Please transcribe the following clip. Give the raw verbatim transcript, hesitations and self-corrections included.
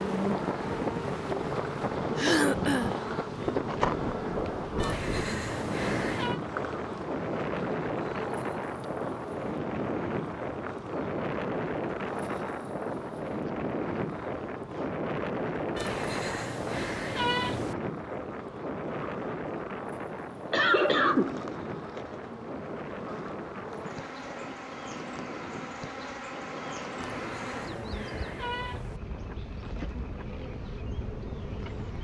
(no speech)